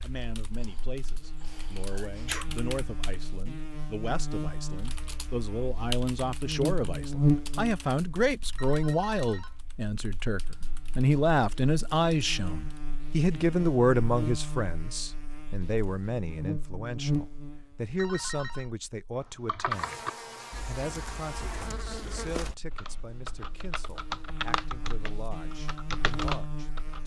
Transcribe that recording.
A man of many places. Norway, the north of Iceland, the west of Iceland, those little islands off the shore of Iceland. I have found grapes growing wild, answered Tyrker, and he laughed and his eyes shone. He had given the word among his friends, and they were many and influential, that here was something which they ought to attend. And as a consequence, the sale of tickets by Mr. Kinsel, acting for the lodge, had been large.